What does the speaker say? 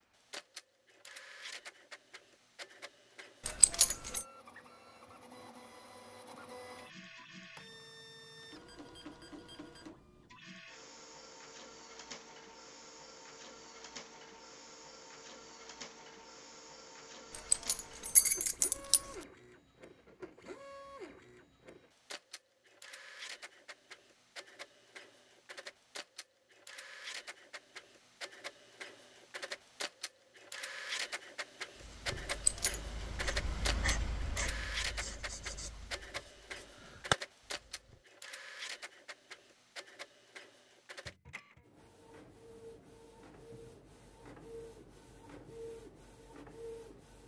(no speech)